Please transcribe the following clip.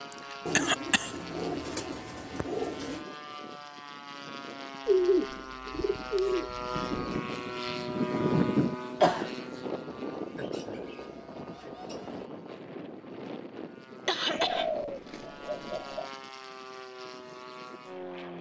Okay.